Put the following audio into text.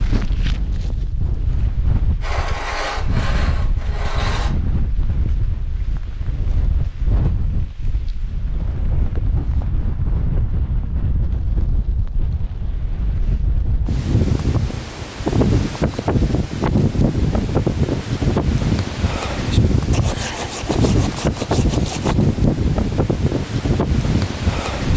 (no speech)